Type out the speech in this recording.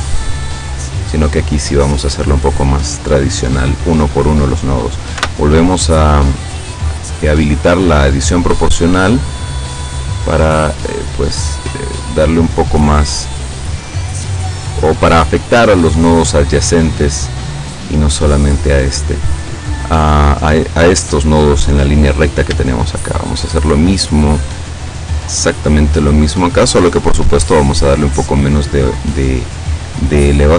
sino que aquí sí vamos a hacerlo un poco más tradicional, uno por uno los nodos. Volvemos a habilitar la edición proporcional para darle un poco más, o para afectar a los nodos adyacentes y no solamente a estos nodos en la línea recta que tenemos acá. Vamos a hacer lo mismo, exactamente lo mismo acá, solo que por supuesto vamos a darle un poco menos de elevación.